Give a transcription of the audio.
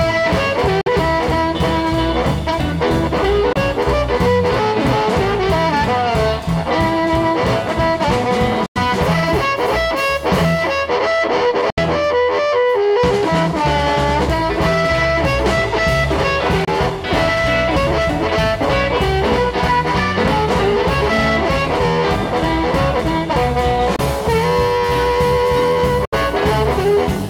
(no speech)